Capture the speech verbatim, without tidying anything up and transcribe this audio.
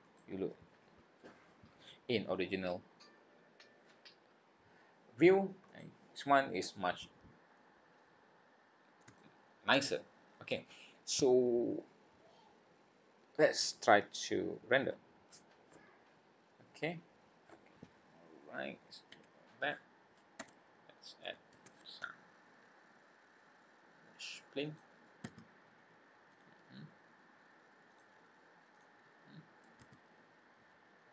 You look in original view, and this one is much nicer. Okay, so let's try to render. Okay, all right, that. Let's add some mesh plane.